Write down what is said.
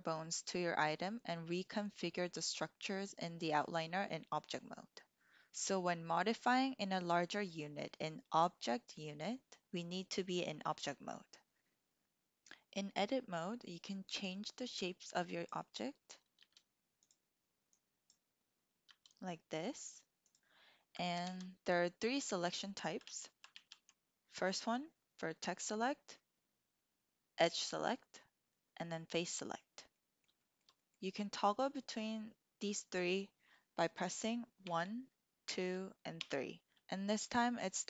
bones to your item and reconfigure the structures in the outliner in object mode. So when modifying in a larger unit in object unit, we need to be in object mode. In edit mode, you can change the shapes of your object like this. And there are 3 selection types. First one, vertex select, edge select, and then face select. You can toggle between these 3 by pressing 1, 2, and 3. And this time it's